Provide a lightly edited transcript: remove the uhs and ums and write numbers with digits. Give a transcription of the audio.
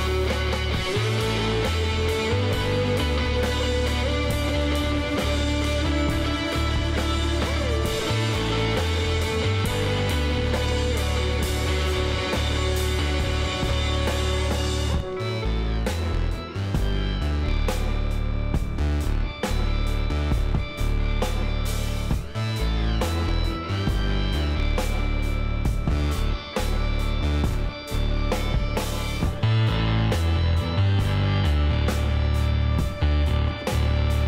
(no speech)